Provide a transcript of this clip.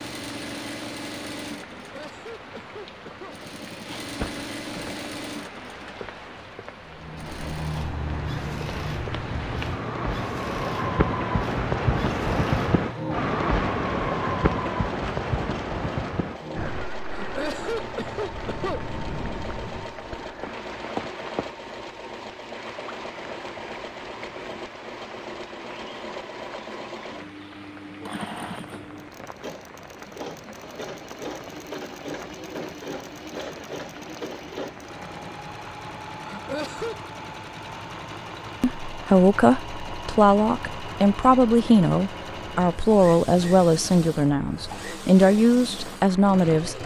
Hauka, Tlaloc, and probably Hino are plural as well as singular nouns, and are used as nominatives